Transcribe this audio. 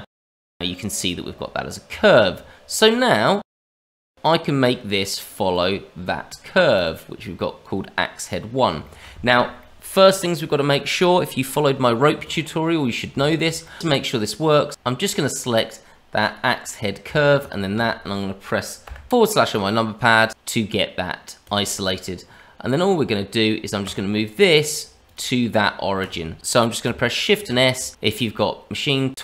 you can see that we've got that as a curve. So now I can make this follow that curve, which we've got called axe head 1. Now, first things we've got to make sure, if you followed my rope tutorial, you should know this. To make sure this works, I'm just going to select that axe head curve and then that, and I'm going to press / on my number pad to get that isolated. And then all we're going to do is I'm just going to move this to that origin. So I'm just going to press Shift and S if you've got machine